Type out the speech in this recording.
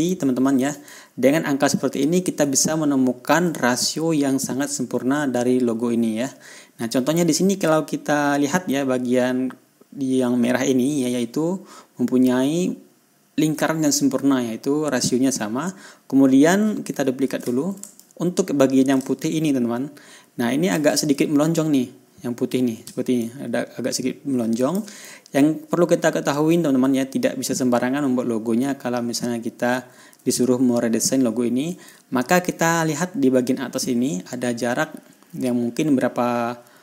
teman-teman ya. Dengan angka seperti ini kita bisa menemukan rasio yang sangat sempurna dari logo ini ya. Nah, contohnya di sini kalau kita lihat ya, bagian yang merah ini ya, yaitu mempunyai lingkaran yang sempurna, yaitu rasionya sama. Kemudian kita duplikat dulu untuk bagian yang putih ini teman-teman. Nah, ini agak sedikit melonjong nih, yang putih nih seperti ini, ada agak sedikit melonjong. Yang perlu kita ketahui teman-teman ya, tidak bisa sembarangan membuat logonya. Kalau misalnya kita disuruh meredesain logo ini, maka kita lihat di bagian atas ini ada jarak yang mungkin berapa